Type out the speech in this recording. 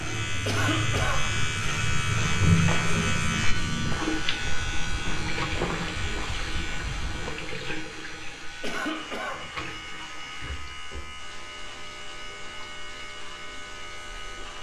(no speech)